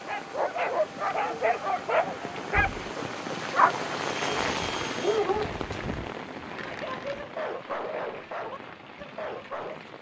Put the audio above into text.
(no speech)